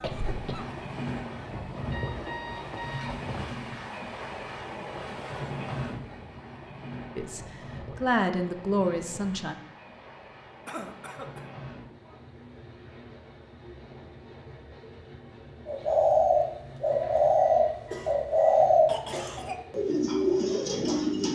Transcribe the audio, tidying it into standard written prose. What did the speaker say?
Glad in the glorious sunshine.